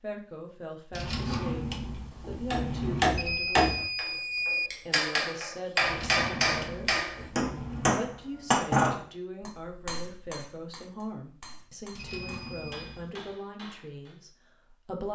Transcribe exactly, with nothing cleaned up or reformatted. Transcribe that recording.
Ferko fell fast asleep, but the other two remained awake, and the eldest said to the second brother: 'What do you say to doing our brother Ferko some harm? Pacing to and fro under the lime trees, obliging